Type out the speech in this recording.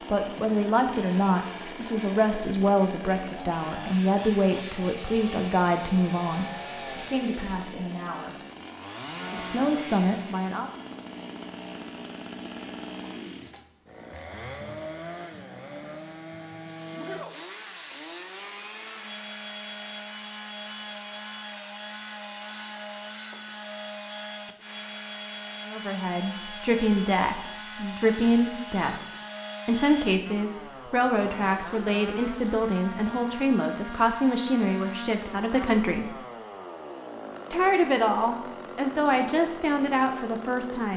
But whether he liked it or not, this was a rest as well as a breakfast hour, and he had to wait till it pleased our guide to move on. It came to pass in an hour. The snowy summit, by an overhead, dripping death. In some cases, railroad tracks were laid into the buildings and whole trainloads of costly machinery were shipped out of the country. Tired of it all, as though I just found it out for the first time.